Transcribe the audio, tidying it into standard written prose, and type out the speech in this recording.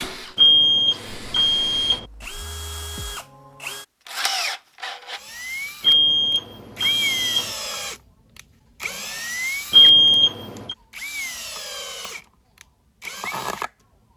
(no speech)